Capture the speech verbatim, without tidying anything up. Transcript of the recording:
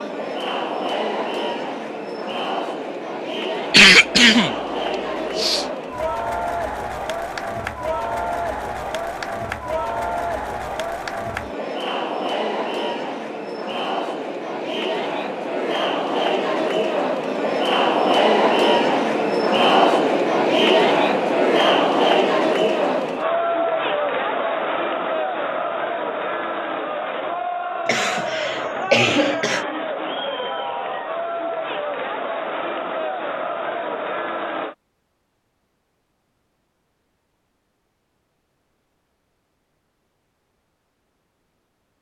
(no speech)